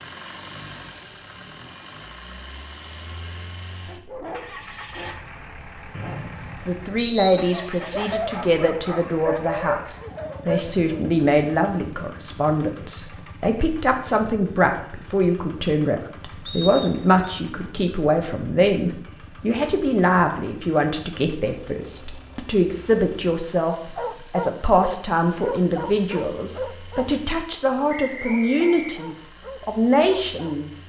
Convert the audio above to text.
The three ladies proceeded together to the door of the house. They certainly made lovely correspondence. They picked up something bright before you could turn round. There wasn't much you could keep away from them. You had to be lively if you wanted to get there first, to exhibit yourself as a pastime for individuals, but to touch the heart of communities, of nations.